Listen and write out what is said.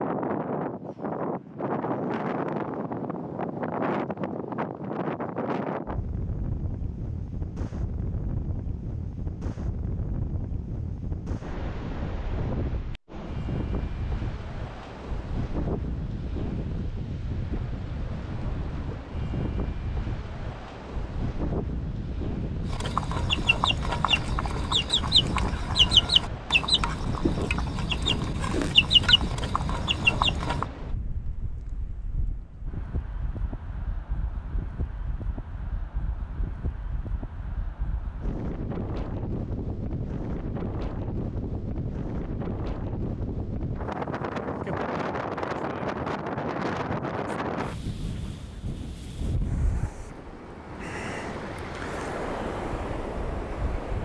(no speech)